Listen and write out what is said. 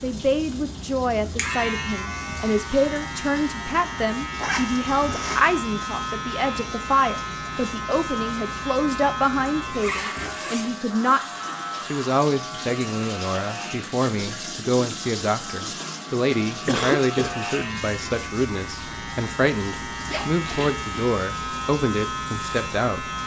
They bayed with joy at the sight of him, and as Peter turned to pat them, he beheld Eisenkopf at the edge of the fire, but the opening had closed up behind Peter, and he could not. She was always begging Leonora, before me, to go and see a doctor. The lady, entirely disconcerted by such rudeness, and frightened, moved towards the door, opened it, and stepped out.